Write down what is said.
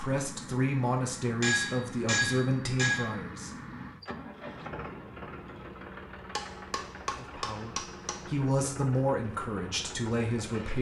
pressed 3 monasteries of the Observantine Friars. He was the more encouraged to lay his